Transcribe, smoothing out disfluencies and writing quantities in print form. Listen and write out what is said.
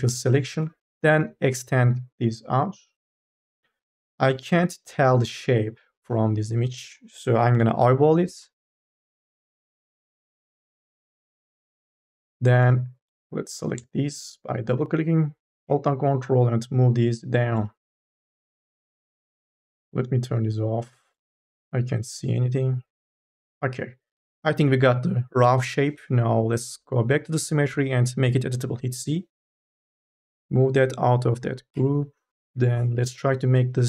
selection, then extend this out. I can't tell the shape from this image, so I'm going to eyeball it. Then let's select this by double clicking, Alt and Control, and move these down. Let me turn this off. I can't see anything. Okay, I think we got the rough shape. Now let's go back to the symmetry and make it editable. Hit C. Move that out of that group. Then let's try to make the